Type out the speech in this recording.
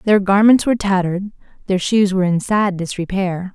Their garments were tattered, their shoes were in sad disrepair.